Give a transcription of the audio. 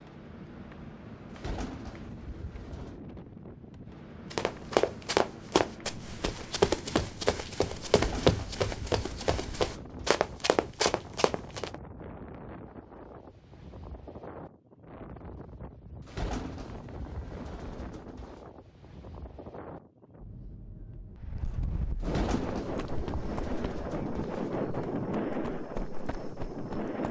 (no speech)